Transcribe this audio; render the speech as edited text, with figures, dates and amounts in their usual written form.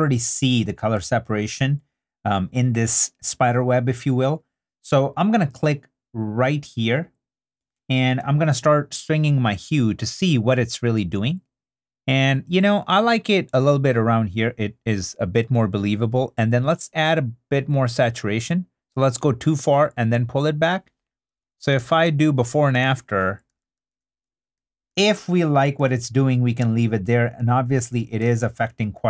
already see the color separation in this spider web, if you will. So I'm going to click right here and I'm going to start swinging my hue to see what it's really doing. And, you know, I like it a little bit around here. It is a bit more believable. And then let's add a bit more saturation. So let's go too far and then pull it back. So if I do before and after, if we like what it's doing, we can leave it there. And obviously it is affecting quite